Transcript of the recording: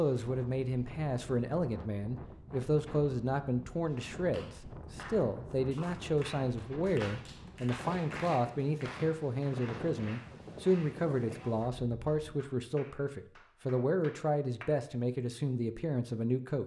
clothes would have made him pass for an elegant man if those clothes had not been torn to shreds. Still, they did not show signs of wear, and the fine cloth beneath the careful hands of the prisoner soon recovered its gloss and the parts which were still perfect, for the wearer tried his best to make it assume the appearance of a new coat.